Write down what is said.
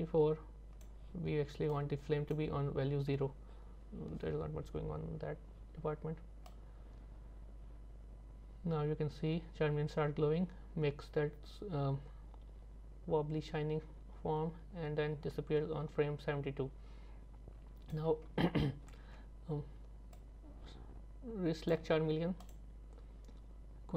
before we actually want the flame to be on value 0. There is not much going on in that department. Now you can see Charmeleon start glowing, makes that wobbly shining form, and then disappears on frame 72. Now reselect Charmeleon,